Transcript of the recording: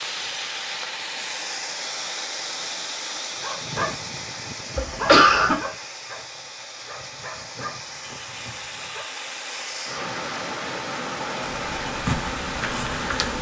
(no speech)